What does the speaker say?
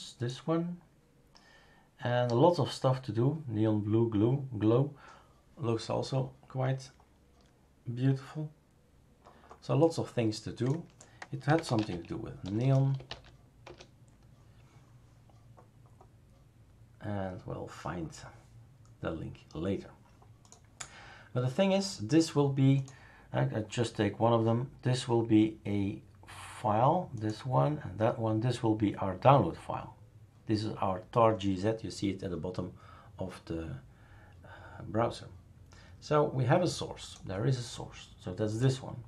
this one. And a lot of stuff to do. Neon blue glow looks also quite beautiful. So lots of things to do. It had something to do with neon. And we'll find the link later. But the thing is, this will be, I just take one of them, this will be a file, this one and that one, this will be our download file. This is our tar.gz, you see it at the bottom of the browser. So we have a source, there is a source, so that's this one.